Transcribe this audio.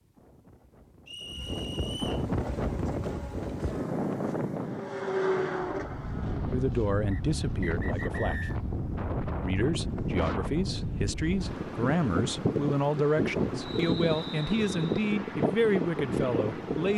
Through the door and disappeared like a flash. Readers, geographies, histories, grammars flew in all directions. And he is indeed a very wicked fellow.